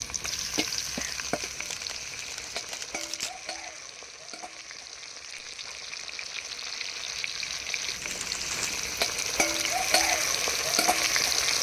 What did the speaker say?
(no speech)